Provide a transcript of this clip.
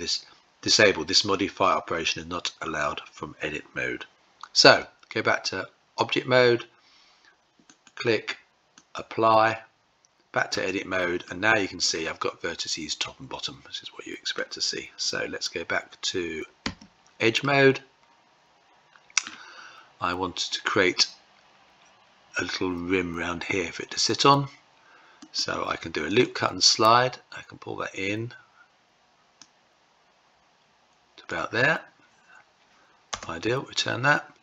this disabled. This modify operation is not allowed from edit mode. So go back to object mode, click apply, back to edit mode, and now you can see I've got vertices top and bottom. This is what you expect to see. So let's go back to edge mode. I want to create a little rim around here for it to sit on, so I can do a loop cut and slide. I can pull that in to about there. Ideal. Return that.